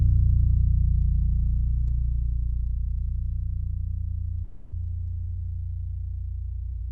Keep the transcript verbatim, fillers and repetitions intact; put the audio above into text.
(no speech)